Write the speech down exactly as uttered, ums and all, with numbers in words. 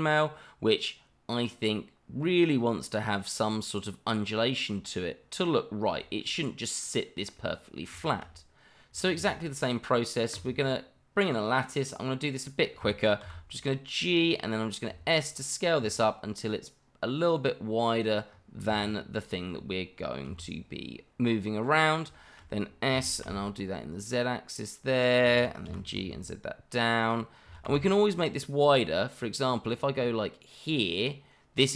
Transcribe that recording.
mail, which I think really wants to have some sort of undulation to it to look right. It shouldn't just sit this perfectly flat. So exactly the same process. We're going to bring in a lattice. I'm going to do this a bit quicker. I'm just going to G and then I'm just going to S to scale this up until it's a little bit wider than the thing that we're going to be moving around. Then S, and I'll do that in the Z axis there, and then G and Z that down. And we can always make this wider. For example, if I go like here,